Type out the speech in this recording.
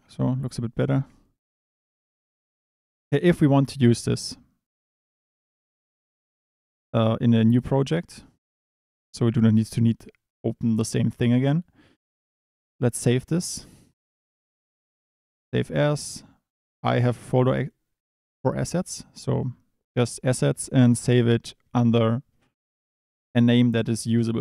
So looks a bit better. If we want to use this in a new project, so we do not need to open the same thing again. Let's save this. Save as. I have a folder for assets, so just assets and save it under a name that is usable